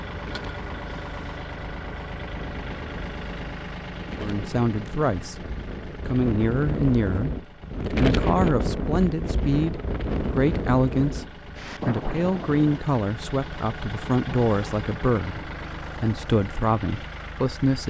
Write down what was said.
horn sounded thrice, coming nearer and nearer, and a car of splendid speed, great elegance, and a pale green colour swept up to the front doors like a bird, and stood throbbing. Puss